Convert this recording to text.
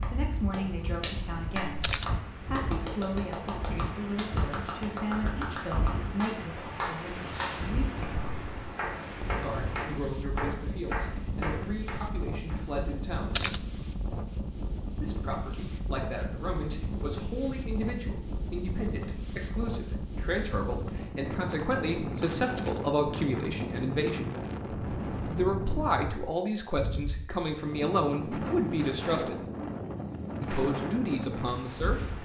The next morning they drove to town again, passing slowly up the street of the little village to examine each building nightly before they reached the newspaper office. The guards who rode replaced the fields, and the free population fled to the towns. This property, like that of the Romans, was wholly individual, independent, exclusive, transferable, and consequently susceptible of accumulation and invasion. The reply to all these questions coming from me alone would be distrusted. Imposed duties upon the serf,